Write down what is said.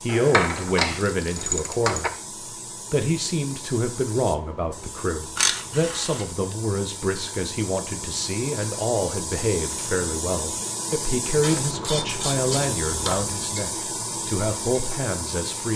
He owned, when driven into a corner, that he seemed to have been wrong about the crew, that some of them were as brisk as he wanted to see, and all had behaved fairly well. He carried his crutch by a lanyard round his neck, to have both hands as free